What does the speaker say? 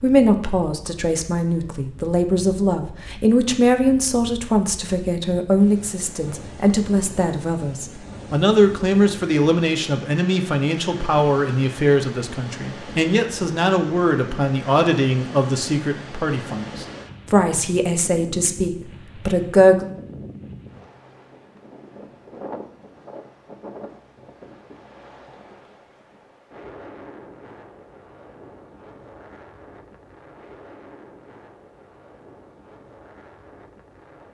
We may not pause to trace minutely the labours of love in which Marion sought at once to forget her own existence and to bless that of others. Another clamors for the elimination of enemy financial power in the affairs of this country, and yet says not a word upon the auditing of the secret party funds. Thrice he essayed to speak, but a gurgle.